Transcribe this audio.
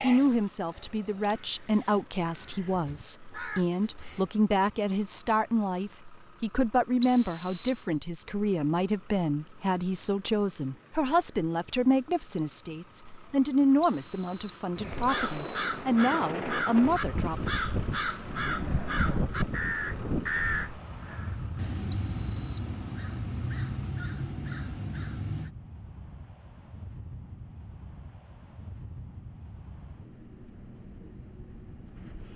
He knew himself to be the wretch and outcast he was; and, looking back at his start in life, he could but remember how different his career might have been had he so chosen. Her husband left her magnificent estates and an enormous amount of funded property, and now a mother dropped.